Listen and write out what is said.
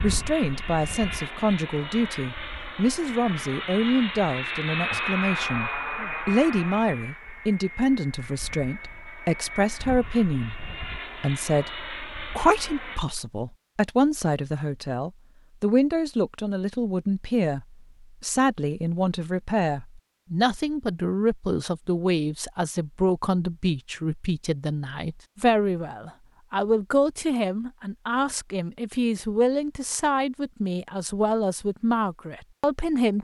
Restrained by a sense of conjugal duty, Mrs. Romsey only indulged in an exclamation. Lady Myrie, independent of restraint, expressed her opinion, and said, "Quite impossible." At one side of the hotel, the windows looked on a little wooden pier, sadly in want of repair. "Nothing but the ripples of the waves as they broke on the beach," repeated the knight. "Very well. I will go to him and ask him if he is willing to side with me as well as with Margaret, helping him